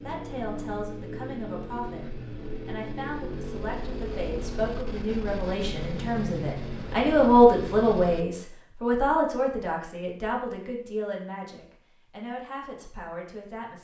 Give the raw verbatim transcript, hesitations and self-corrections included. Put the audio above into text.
That tale tells of the coming of a prophet, and I found that the select of the faith spoke of the new revelation in terms of it. I knew of old its little ways, for with all its orthodoxy it dabbled a good deal in magic, and owed half its power to its atmosphere.